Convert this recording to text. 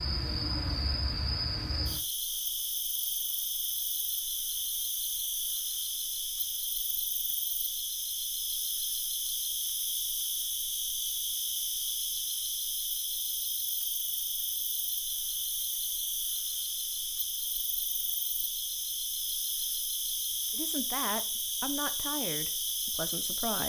It isn't that. I'm not tired. Pleasant surprise.